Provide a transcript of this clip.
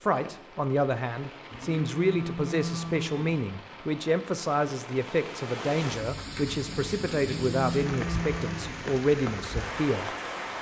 Fright, on the other hand, seems really to possess a special meaning, which emphasizes the effects of a danger which is precipitated without any expectance or readiness of fear.